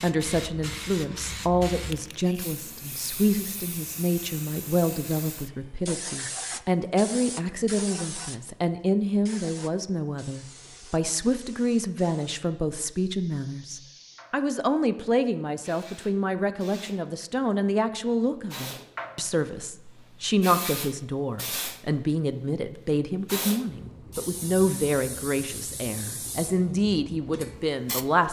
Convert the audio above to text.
Under such an influence, all that was gentlest and sweetest in his nature might well develop with rapidity, and every accidental roughness, and in him there was no other, by swift degrees vanish from both speech and manners. I was only plaguing myself between my recollection of the stone and the actual look of it. Service. She knocked at his door, and being admitted, bade him good morning, but with no very gracious air, as indeed he would have been the last